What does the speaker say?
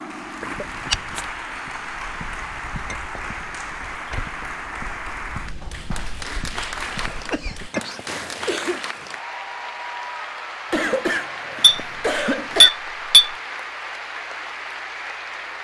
(no speech)